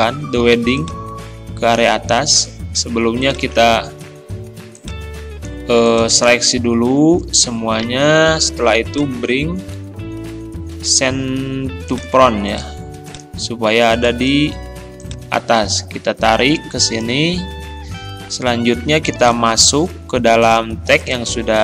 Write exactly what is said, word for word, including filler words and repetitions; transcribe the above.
The Wedding ke area atas. Sebelumnya kita eh, seleksi dulu semuanya. Setelah itu bring send to front ya, supaya ada di atas. Kita tarik ke sini. Selanjutnya kita masuk ke dalam tag yang sudah